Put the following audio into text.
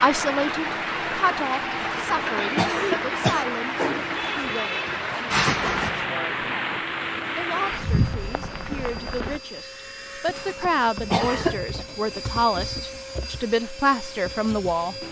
Isolated, cut off, suffering, with silence, beware. The lobster trees appeared the richest, but the crab and oysters were the tallest, which had been plaster from the wall.